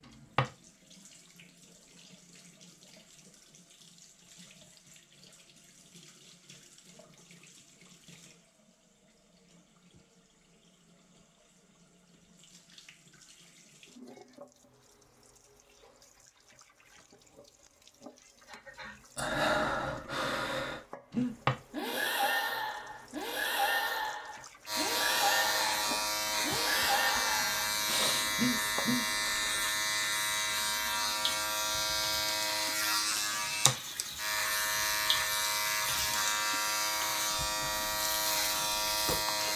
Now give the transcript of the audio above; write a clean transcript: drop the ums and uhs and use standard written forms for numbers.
(no speech)